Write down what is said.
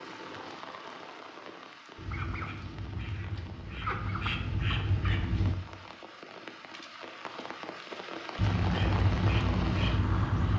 (no speech)